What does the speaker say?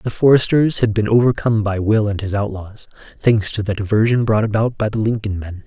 The Foresters had been overcome by Will and his outlaws, thanks to the diversion brought about by the Lincoln men.